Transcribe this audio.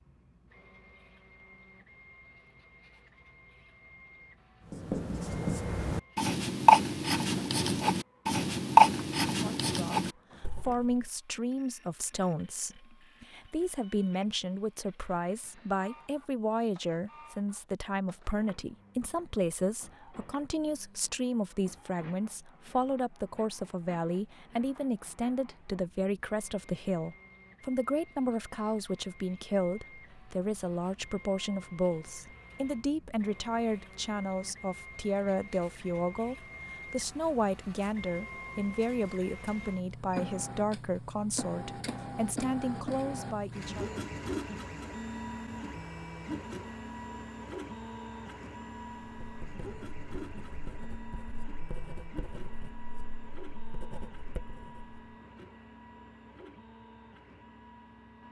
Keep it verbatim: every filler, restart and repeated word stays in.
Forming streams of stones. These have been mentioned with surprise by every voyager since the time of Pernety. In some places, a continuous stream of these fragments followed up the course of a valley and even extended to the very crest of the hill. From the great number of cows which have been killed, there is a large proportion of bulls. In the deep and retired channels of Tierra del Fuego, the snow-white gander, invariably accompanied by his darker consort, and standing close by each other.